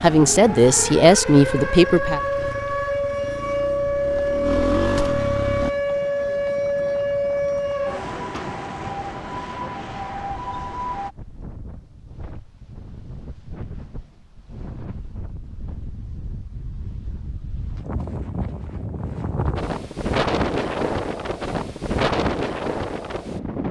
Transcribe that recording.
Having said this, he asked me for the paper pack.